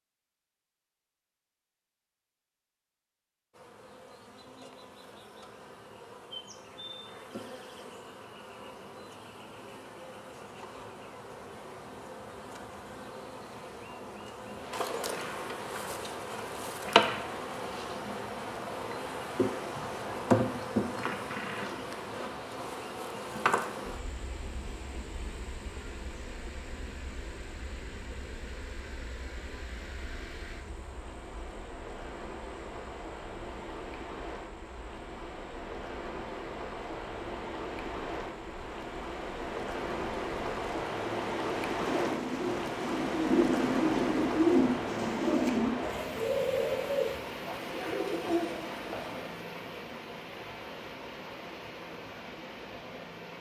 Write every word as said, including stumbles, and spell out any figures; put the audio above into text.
(no speech)